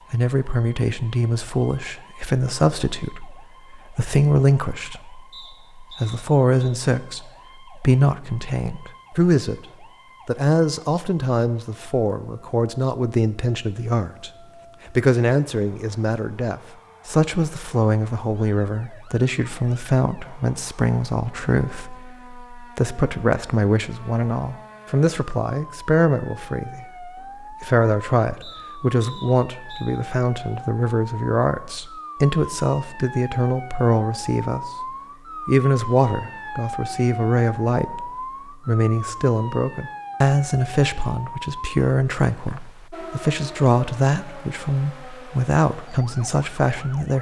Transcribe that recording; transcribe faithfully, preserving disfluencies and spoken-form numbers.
and every permutation deem as foolish, if in the substitute, the thing relinquished, as the four is in six, be not contained. True is it, that as oftentimes the form accords not with the intention of the art, because in answering is matter deaf, such was the flowing of the holy river that issued from the fount whence springs all truth. This put to rest my wishes one and all. From this reply experiment will free thee, if e'er thou try it, which is wont to be the fountain to the rivers of your arts. Into itself did the eternal pearl receive us, even as water doth receive a ray of light, remaining still unbroken. As in a fish pond which is pure and tranquil, the fishes draw to that which from without comes in such fashion that their